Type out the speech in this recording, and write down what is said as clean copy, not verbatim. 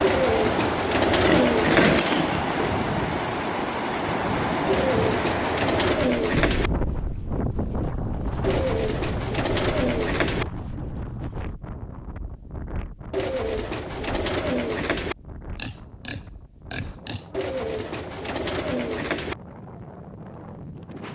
(no speech)